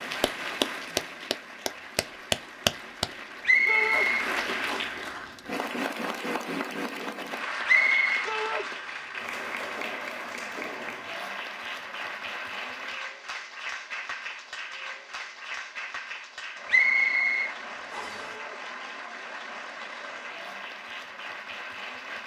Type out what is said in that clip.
(no speech)